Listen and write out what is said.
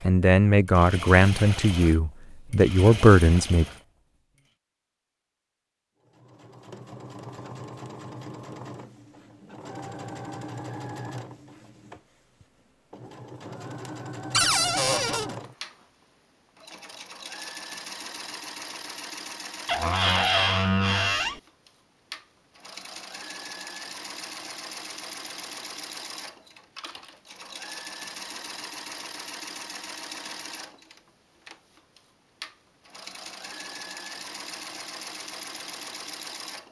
And then may God grant unto you that your burdens may